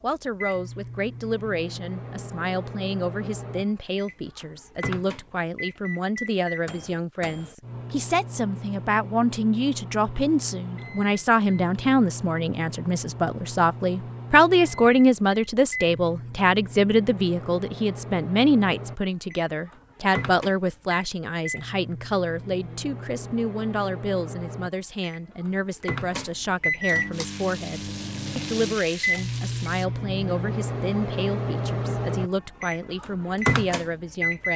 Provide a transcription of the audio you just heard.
Walter rose with great deliberation, a smile playing over his thin, pale features as he looked quietly from one to the other of his young friends. "He said something about wanting you to drop in soon." "When I saw him downtown this morning," answered Mrs. Butler softly. Proudly escorting his mother to the stable, Tad exhibited the vehicle that he had spent many nights putting together. Tad Butler, with flashing eyes and heightened color, laid 2 crisp new $1 bills in his mother's hand and nervously brushed a shock of hair from his forehead. With deliberation, a smile playing over his thin, pale features as he looked quietly from one to the other of his young friends.